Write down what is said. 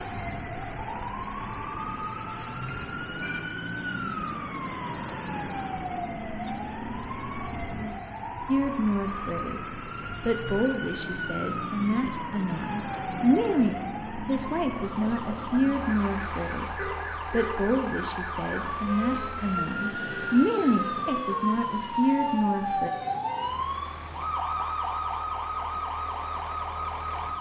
Feared nor afraid, but boldly she said, and that anon. Mary, his wife, was not afeared nor afraid, but boldly she said, and that anon. Mary, his wife, was not afeared nor afraid.